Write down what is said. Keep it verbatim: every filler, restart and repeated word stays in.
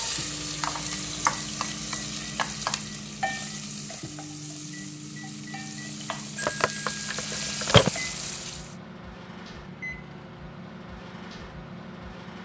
(no speech)